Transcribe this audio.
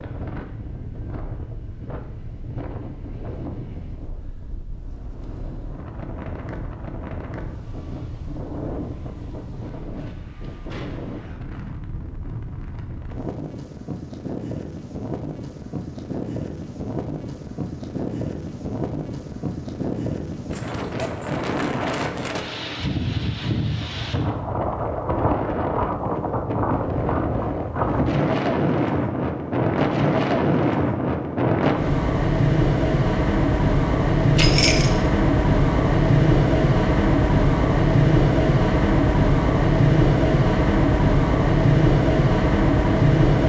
(no speech)